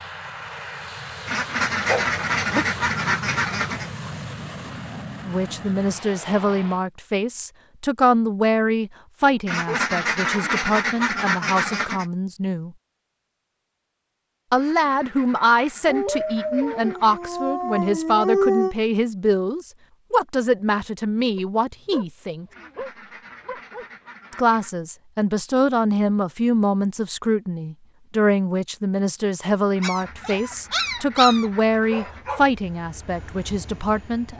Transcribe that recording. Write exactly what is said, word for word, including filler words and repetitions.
which the minister's heavily marked face took on the wary, fighting aspect which his department and the House of Commons knew. "A lad whom I sent to Eton and Oxford when his father couldn't pay his bills? What does it matter to me what he thinks?" Glasses, and bestowed on him a few moments of scrutiny, during which the minister's heavily marked face took on the wary, fighting aspect which his department